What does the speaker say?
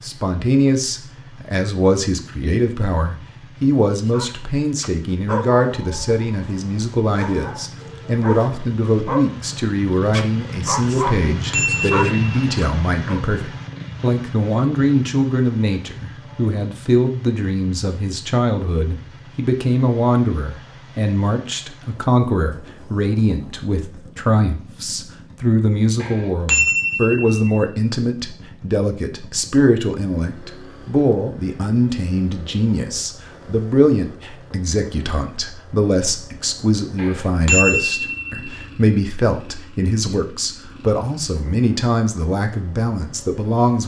Spontaneous as was his creative power, he was most painstaking in regard to the setting of his musical ideas, and would often devote weeks to rewriting a single page that every detail might be perfect. Like the wandering children of nature, who had filled the dreams of his childhood, he became a wanderer and marched a conqueror, radiant with triumphs, through the musical world. Bird was the more intimate, delicate, spiritual intellect, Bull the untamed genius, the brilliant executant, the less exquisitely refined artist, may be felt in his works, but also many times the lack of balance that belongs